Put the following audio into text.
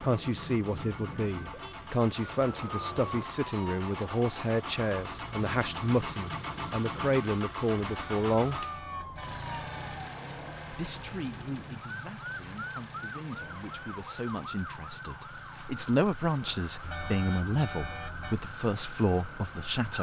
Can't you see what it would be? Can't you fancy the stuffy sitting room with the horsehair chairs and the hashed mutton and the cradle in the corner before long? This tree grew exactly in front of the window in which we were so much interested, its lower branches being on a level with the first floor of the chateau.